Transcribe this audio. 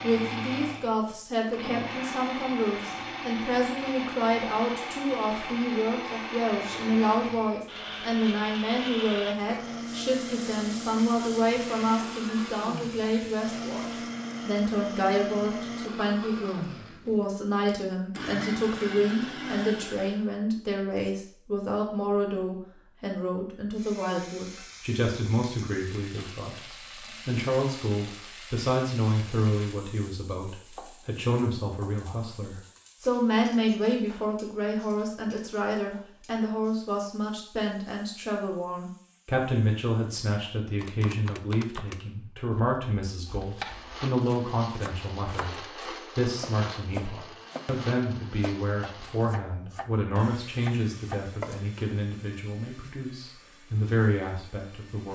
With these Goths had the captain some converse, and presently he cried out 2 or 3 words of Welsh in a loud voice, and the 9 men who were ahead shifted them somewhat away from us to beat down the glade westward. Then turned Geirrod to find Gudrun, who was nigh to him, and he took the ring, and the twain went their ways without more ado, and rode into the wildwood. She jested most agreeably, they thought, and Charles Gould, besides knowing thoroughly what he was about, had shown himself a real hustler. So men made way before the grey horse and its rider, and the horse was much spent and travel-worn. Captain Mitchell had snatched at the occasion of leave-taking to remark to Mrs. Gould, in a low confidential mutter, "This marks an epoch." Let them could be aware beforehand what enormous changes the death of any given individual may produce in the very aspect of the world.